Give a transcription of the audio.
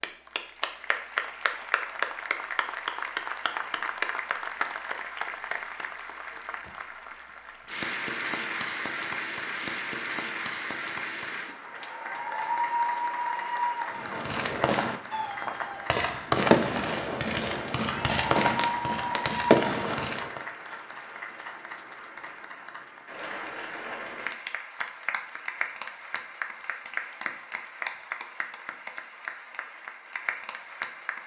(no speech)